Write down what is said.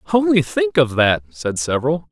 "Only think of that," said several.